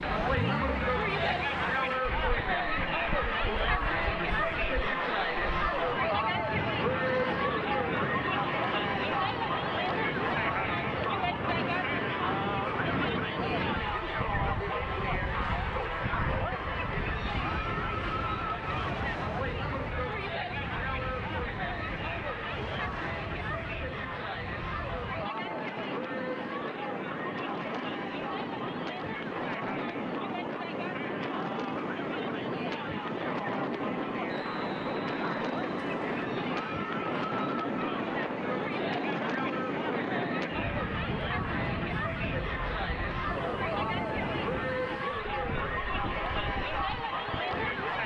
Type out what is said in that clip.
(no speech)